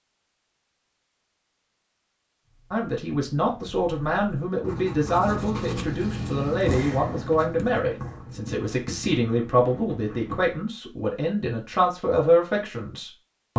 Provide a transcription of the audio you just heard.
That he was not the sort of man whom it would be desirable to introduce to the lady one was going to marry, since it was exceedingly probable that the acquaintance would end in a transfer of her affections.